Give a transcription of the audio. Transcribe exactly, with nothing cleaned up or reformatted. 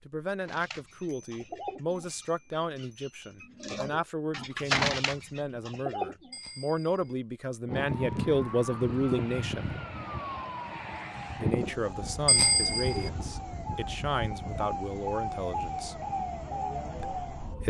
To prevent an act of cruelty, Moses struck down an Egyptian, and afterwards became known amongst men as a murderer, more notably because the man he had killed was of the ruling nation. The nature of the sun is radiance. It shines without will or intelligence.